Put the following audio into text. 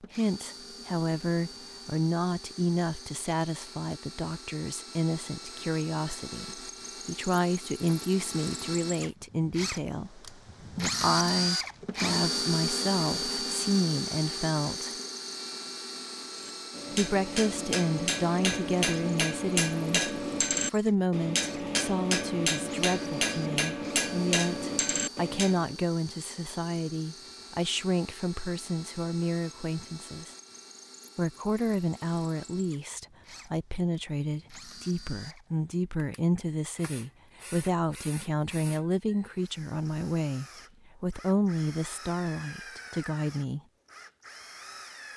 Hints, however, are not enough to satisfy the doctor's innocent curiosity. He tries to induce me to relate in detail what I have myself seen and felt. We breakfast and dine together in my sitting room. For the moment, solitude is dreadful to me, and yet I cannot go into society. I shrink from persons who are mere acquaintances. For a quarter of an hour at least, I penetrated deeper and deeper into the city without encountering a living creature on my way, with only the starlight to guide me.